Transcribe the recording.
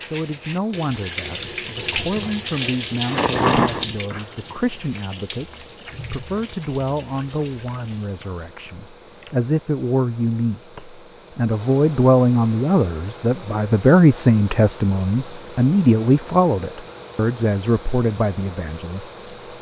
So it is no wonder that, recoiling from these manifold possibilities, the Christian advocates prefer to dwell on the one resurrection, as if it were unique, and avoid dwelling on the others that by the very same testimony immediately followed it, as reported by the evangelists,